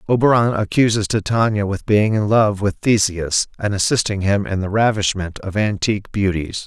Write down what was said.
Oberon accuses Titania with being in love with Theseus and assisting him in the ravishment of antique beauties.